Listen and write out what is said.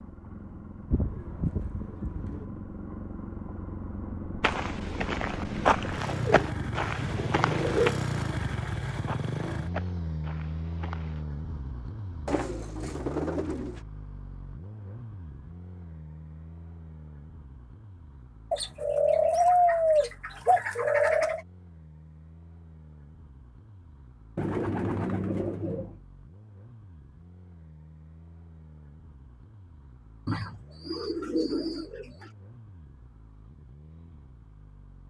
(no speech)